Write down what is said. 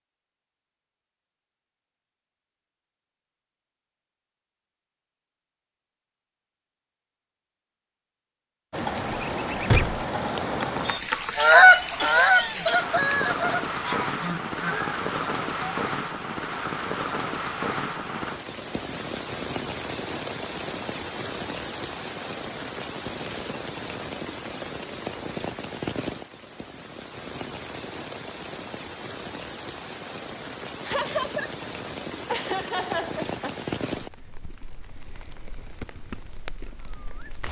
(no speech)